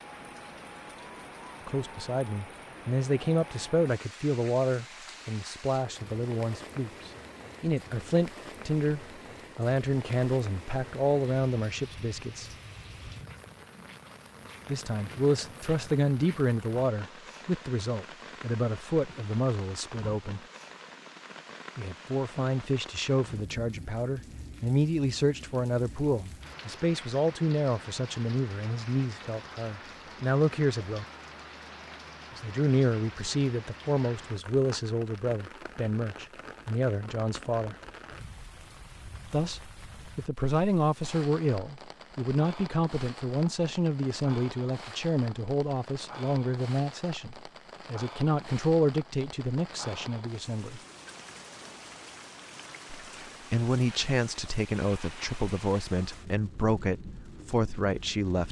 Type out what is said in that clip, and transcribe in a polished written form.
close beside me, and as they came up to spout, I could feel the water and the splash of the little one's flukes. In it are flint, tinder, a lantern, candles, and packed all around them are ship's biscuits. This time, Willis thrust the gun deeper into the water, with the result that about a foot of the muzzle was split open. We had 4 fine fish to show for the charge of powder, and immediately searched for another pool. The space was all too narrow for such a maneuver, and his knees felt hard. "Now look here," said Will. As they drew nearer, we perceived that the foremost was Willis's older brother, Ben Murch, and the other, John's father. Thus, if the presiding officer were ill, it would not be competent for one session of the Assembly to elect a chairman to hold office longer than that session, as it cannot control or dictate to the next session of the Assembly. And when he chanced to take an oath of triple divorcement, and broke it, forthright she left